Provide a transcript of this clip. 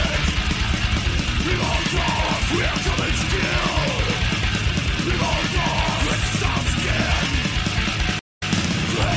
(no speech)